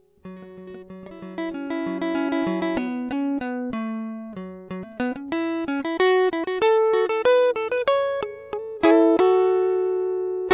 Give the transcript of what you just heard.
(no speech)